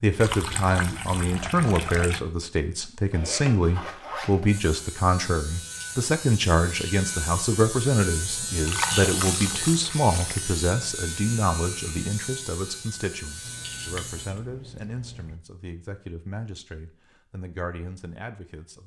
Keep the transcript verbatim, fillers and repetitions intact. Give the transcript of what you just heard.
The effective time on the internal affairs of the states, taken singly, will be just the contrary. The second charge against the House of Representatives is that it will be too small to possess a due knowledge of the interest of its constituents, the representatives and instruments of the executive magistrate, and the guardians and advocates of